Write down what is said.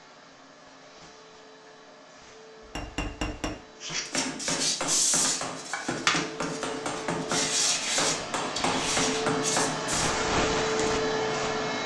(no speech)